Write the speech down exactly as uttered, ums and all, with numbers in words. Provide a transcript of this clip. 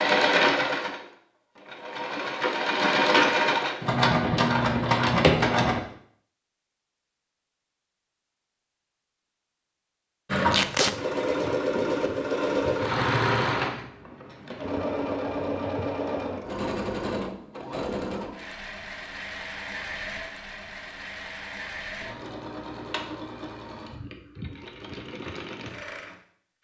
(no speech)